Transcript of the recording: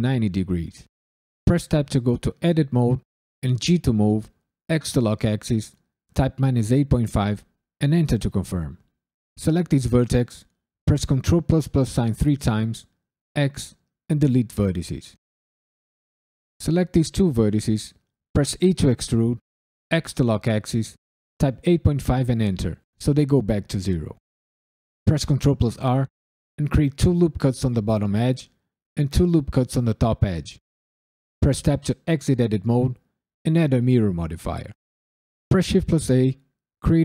90 degrees. Press tab to go to edit mode and G to move, X to lock axis, type -8.5 and enter to confirm. Select each vertex, press Ctrl++ sign 3 times, X and delete vertices. Select these 2 vertices, press E to extrude, X to lock axis, type 8.5 and enter, so they go back to 0. Press Ctrl+R and create 2 loop cuts on the bottom edge and 2 loop cuts on the top edge. Press tab to exit edit mode and add a mirror modifier. Press Shift+A, create